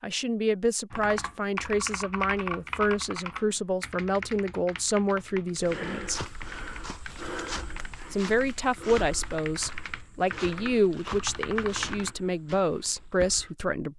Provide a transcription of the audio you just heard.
I shouldn't be a bit surprised to find traces of mining with furnaces and crucibles for melting the gold somewhere through these openings. Some very tough wood, I suppose, like the yew with which the English used to make bows. Chris, who threatened to